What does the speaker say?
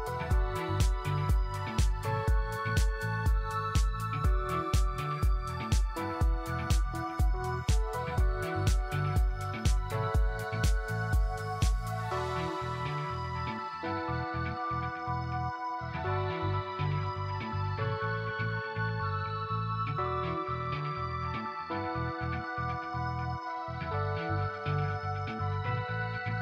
(no speech)